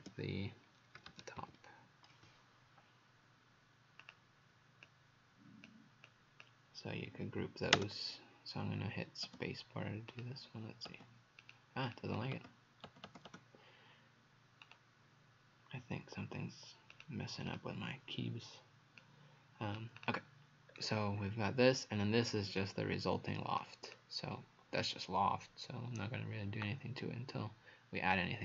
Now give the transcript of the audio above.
the top. So you can group those. So I'm going to hit spacebar to do this one. Let's see. Ah, it doesn't like it. I think something's messing up with my keys. Okay, so we've got this, and then this is just the resulting loft. So that's just loft, so I'm not going to really do anything to it until we add anything.